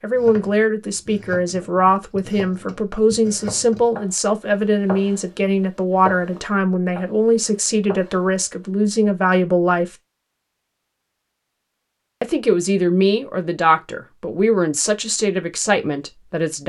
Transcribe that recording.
Everyone glared at the speaker as if wroth with him for proposing so simple and self-evident a means of getting at the water at a time when they had only succeeded at the risk of losing a valuable life. I think it was either me or the doctor, but we were in such a state of excitement that it's